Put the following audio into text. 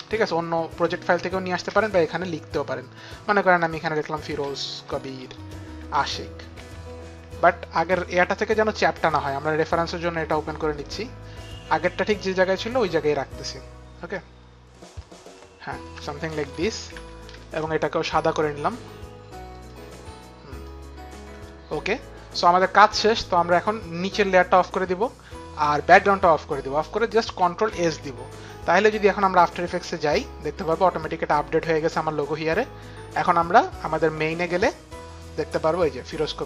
ঠিক আছে, অন্য প্রজেক্ট ফাইল থেকেও নিয়ে আসতে পারেন বা এখানে লিখতেও পারেন। মনে করেন আমি এখানে লিখলাম ফিরোজ কবির আশিক, বাট আগের এটা থেকে যেন চ্যাপটা না হয়, আমরা রেফারেন্সের জন্য এটা ওপেন করে নিচ্ছি, আগেরটা ঠিক যে জায়গায় ছিল ওই জায়গায় রাখতেছি। ওকে, হ্যাঁ, সামথিং লাইক দিস, এবং এটাকেও সাদা করে নিলাম। ওকে, সো আমাদের কাজ শেষ। তো আমরা এখন নিচের লেয়ারটা অফ করে দিব আর ব্যাকগ্রাউন্ডটা অফ করে দিব, অফ করে জাস্ট কন্ট্রোল এস দিব। তাহলে যদি এখন আমরা আফটার ইফেক্টসে যাই দেখতে পারবো অটোমেটিক এটা আপডেট হয়ে গেছে আমার লোগো হিয়ারে। এখন আমরা আমাদের মেইনে গেলে দেখতে পারবো এই যে ফিরোজ